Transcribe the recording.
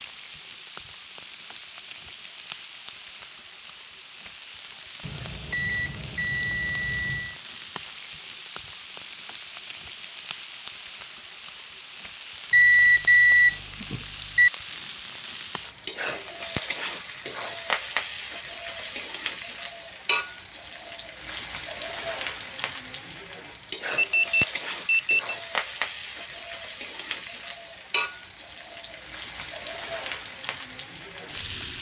(no speech)